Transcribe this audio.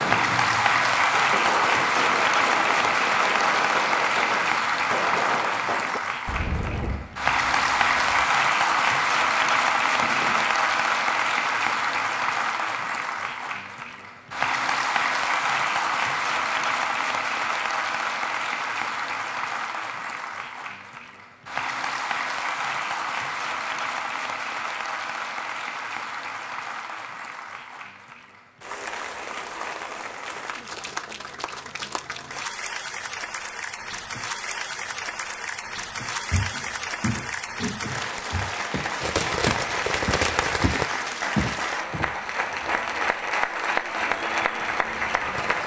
(no speech)